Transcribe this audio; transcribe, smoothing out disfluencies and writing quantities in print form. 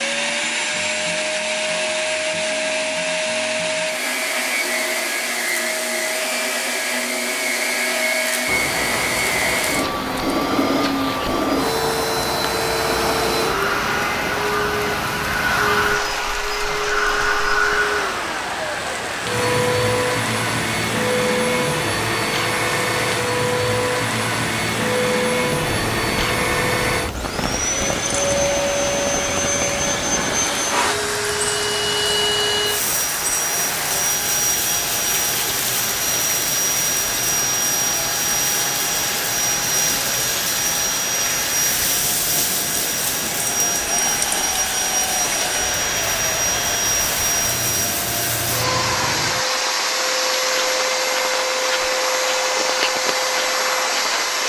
(no speech)